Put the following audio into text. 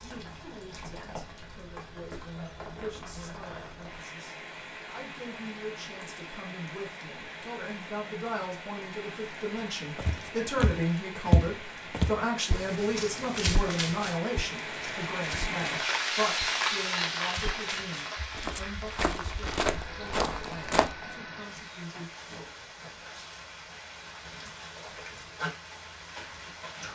Yeah. For the great and vicious Scarlet Princess. I've given you a chance to come in with me. Okay, got the dials pointing to the 5th dimension. Eternity, he called it. Though actually, I believe it's nothing more than annihilation. A grand smash. But, feeling the logic was win, he unbuckled the restrictions of the lower land. He took consequences.